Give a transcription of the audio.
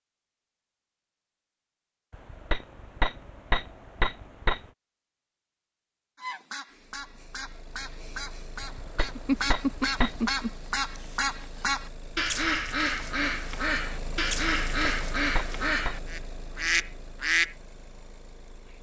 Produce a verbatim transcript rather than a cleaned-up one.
(no speech)